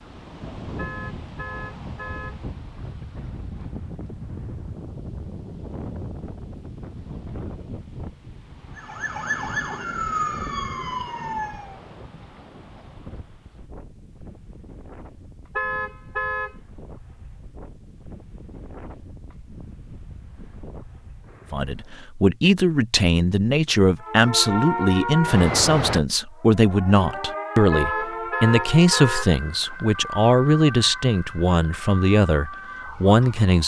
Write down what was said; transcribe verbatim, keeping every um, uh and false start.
would either retain the nature of absolutely infinite substance, or they would not. Surely, in the case of things which are really distinct one from the other, one can exist